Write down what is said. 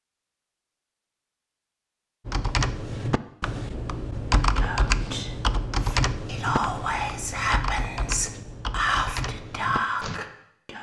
(no speech)